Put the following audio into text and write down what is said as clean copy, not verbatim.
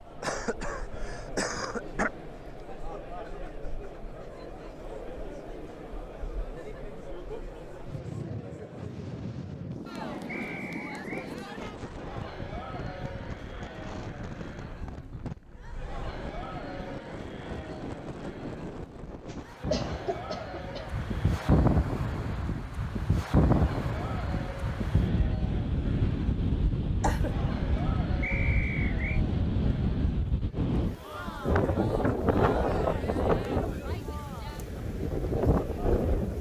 (no speech)